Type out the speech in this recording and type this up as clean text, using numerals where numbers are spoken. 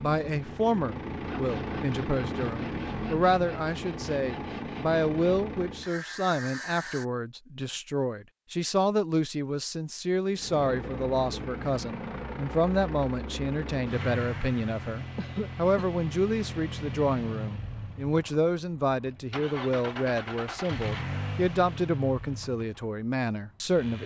"By a former will," interposed Durham, "or rather I should say, by a will which Sir Simon afterwards destroyed." She saw that Lucy was sincerely sorry for the loss of her cousin, and from that moment she entertained a better opinion of her. However, when Julius reached the drawing room, in which those invited to hear the will read were assembled, he adopted a more conciliatory manner, certain of